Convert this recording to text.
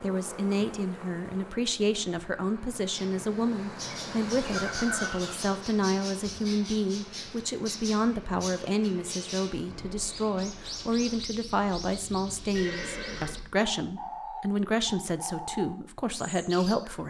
There was innate in her an appreciation of her own position as a woman, and with it a principle of self-denial as a human being, which it was beyond the power of any Mrs. Roby to destroy or even to defile by small stains. I asked Gresham, and when Gresham said so too, of course I had no help for it.